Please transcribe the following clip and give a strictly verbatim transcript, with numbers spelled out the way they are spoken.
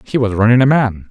He was running a man.